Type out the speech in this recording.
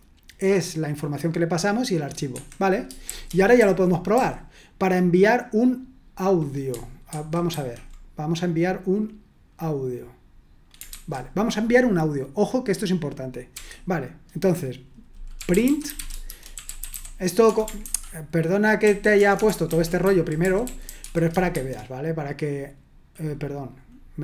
es la información que le pasamos y el archivo, ¿vale? Y ahora ya lo podemos probar. Para enviar un audio, vamos a ver, vamos a enviar un audio. Vale, vamos a enviar un audio. Ojo que esto es importante. Vale, entonces, print. Esto, perdona que te haya puesto todo este rollo primero, pero es para que veas, ¿vale? Para que, perdón.